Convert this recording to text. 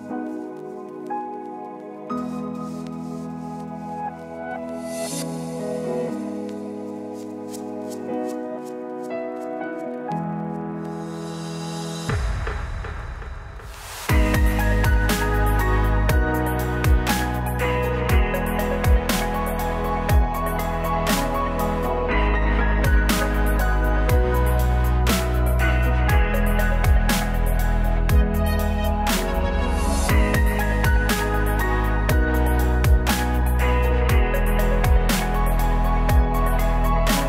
(no speech)